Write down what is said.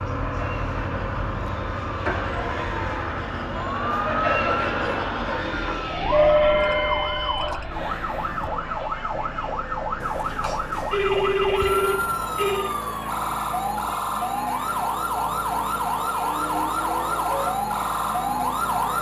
(no speech)